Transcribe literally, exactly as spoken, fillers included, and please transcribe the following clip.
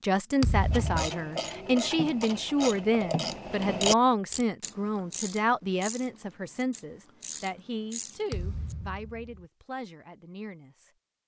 Justin sat beside her, and she had been sure then, but had long since grown to doubt the evidence of her senses, that he, too, vibrated with pleasure at the nearness.